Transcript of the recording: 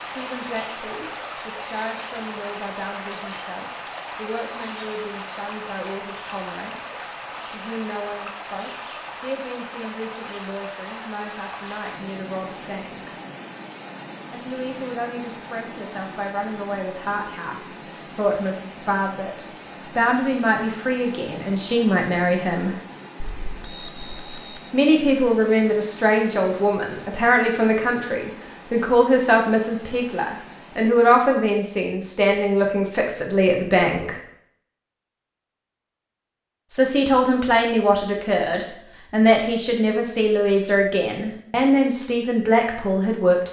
Stephen Drexel, discharged from law by boundary himself, the workmen who had been shunned by all his comrades, to whom no one spoke, he had been seen recently loitering, night after night, near the Robb Fen. If Louisa would only disgrace herself by running away with Harthouse, thought Mrs. Sparsit, Bounderby might be free again, and she might marry him. Many people remembered a strange old woman, apparently from the country, who called herself Mrs. Pegler, and who had often been seen standing looking fixedly at the bank. Sissy told him plainly what had occurred, and that he should never see Louisa again. A man named Stephen Blackpool had worked